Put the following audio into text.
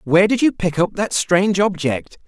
Where did you pick up that strange object?